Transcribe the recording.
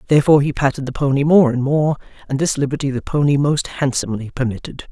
Therefore he patted the pony more and more, and this liberty the pony most handsomely permitted.